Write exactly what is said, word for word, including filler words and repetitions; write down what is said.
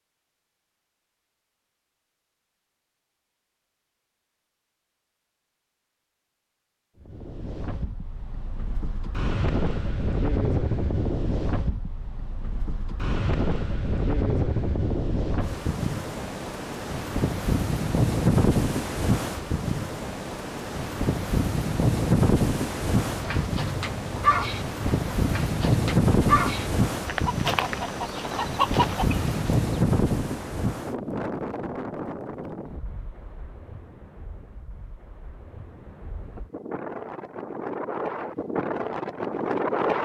(no speech)